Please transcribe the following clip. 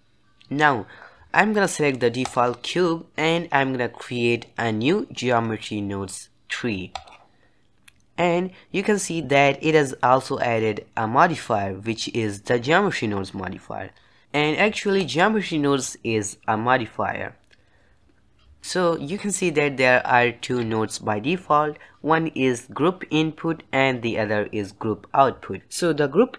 Now I'm gonna select the default cube and I'm gonna create a new geometry nodes tree. And you can see that it has also added a modifier, which is the geometry nodes modifier. And actually geometry nodes is a modifier. So you can see that there are two nodes by default. One is group input and the other is group output. So the group